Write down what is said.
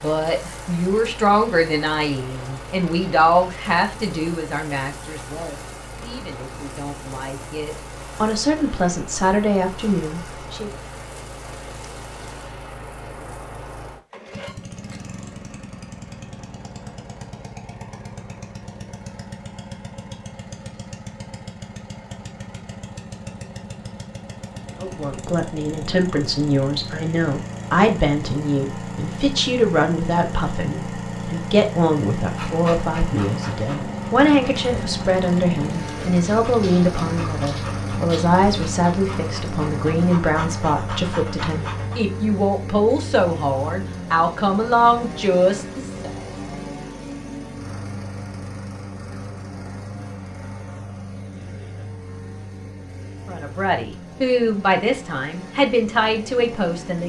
But you are stronger than I am, and we dogs have to do as our masters want, even if we don't like it. On a certain pleasant Saturday afternoon, she... don't want gluttony and intemperance in yours, I know. I'd bantam you, and fit you to run without puffing, and get on without 4 or 5 meals a day. One handkerchief was spread under him, and his elbow leaned upon the other, while his eyes were sadly fixed upon the green and brown spot which afflicted him. If you won't pull so hard, I'll come along just the same. Brother Bruddy, who, by this time, had been tied to a post in the